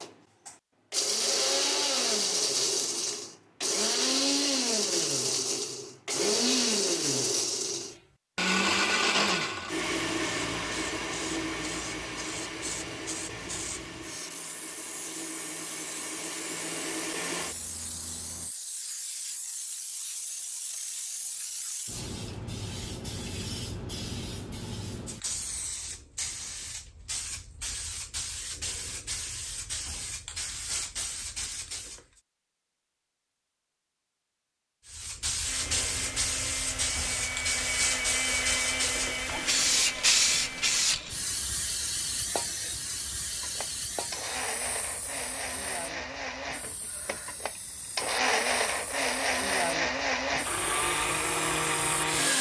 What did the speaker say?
(no speech)